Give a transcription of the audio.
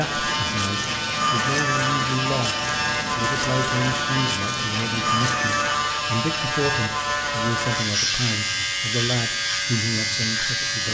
That's nice. There's no one unusually lost. They just lie saying strange much and nobody can listen. And Dick before him, who wore something like a pound, was the lad whom he had seen perfectly